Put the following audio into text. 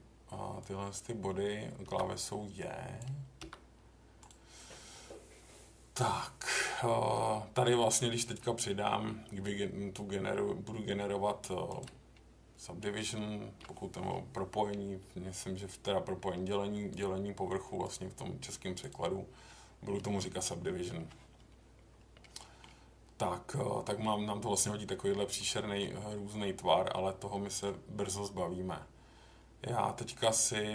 A tyhle ty body klávesou je. Tak, tady vlastně, když teďka přidám, budu generovat subdivision, pokud tam propojení, myslím, že teda propojení dělení povrchu vlastně v tom českém překladu, budu tomu říkat subdivision. Tak nám to vlastně hodí takovýhle příšerný různý tvar, ale toho my se brzo zbavíme. Já teďka si